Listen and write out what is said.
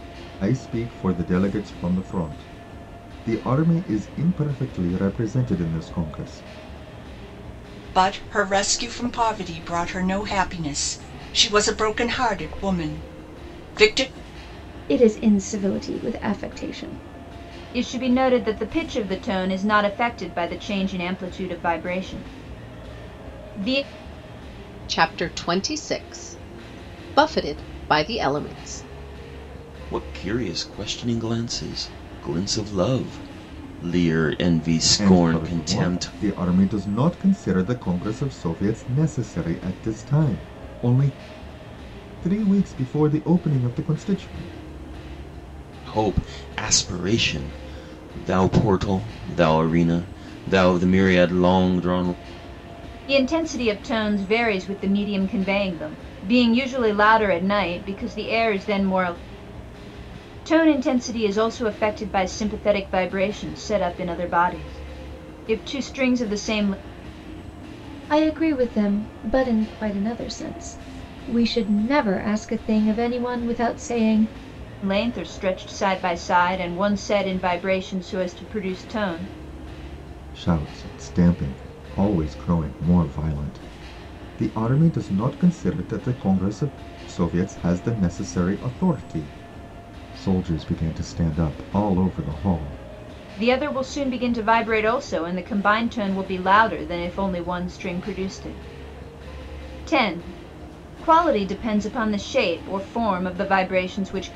I speak for the delegates from the front. The Army is imperfectly represented in this Congress. But her rescue from poverty brought her no happiness. She was a broken-hearted woman. Victor? It is incivility with affectation. It should be noted that the pitch of the tone is not affected by the change in amplitude of vibration. Chapter 26. Buffeted by the Elements. What curious questioning glances, glints of love, leer, envy, scorn, contempt. The Army does not consider the Congress of Soviets necessary at this time, only 3 weeks before the opening of the Constituent. Hope, aspiration, thou portal, thou arena, thou the myriad long-drawn. The intensity of tones varies with the medium conveying them, being usually louder at night because the air is then more. Tone intensity is also affected by sympathetic vibrations set up in other bodies. If two strings of the same... I agree with them, but in quite another sense. We should never ask a thing of anyone without saying... length are stretched side by side and one set in vibration so as to produce tone. Shouts, stamping, always growing more violent. The Army does not consider that the Congress of Soviets has the necessary authority. Soldiers began to stand up all over the hall. The other will soon begin to vibrate also, and the combined tone will be louder than if only one string produced it. 10. Quality depends upon the shape or form of the vibrations which